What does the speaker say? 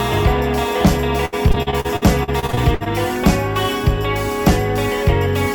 (no speech)